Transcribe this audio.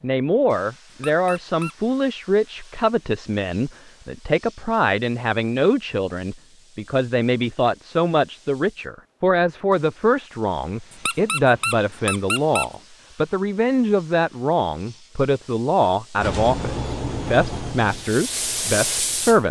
Nay more, there are some foolish, rich, covetous men that take a pride in having no children, because they may be thought so much the richer. For as for the first wrong, it doth but offend the law. But the revenge of that wrong putteth the law out of office. Best masters, best servants.